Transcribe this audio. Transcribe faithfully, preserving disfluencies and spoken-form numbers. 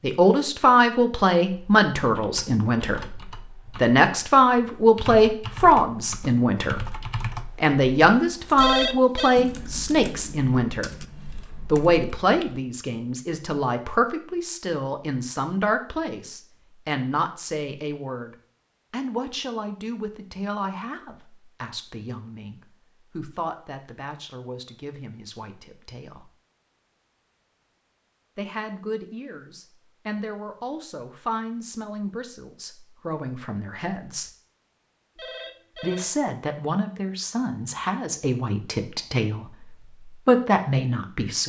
The oldest five will play mud turtles in winter. The next five will play frogs in winter. And the youngest five will play snakes in winter. The way to play these games is to lie perfectly still in some dark place and not say a word. "And what shall I do with the tail I have?" asked the young Mink, who thought that the Bachelor was to give him his white-tipped tail. They had good ears, and there were also fine-smelling bristles growing from their heads. It is said that one of their sons has a white-tipped tail, but that may not be so.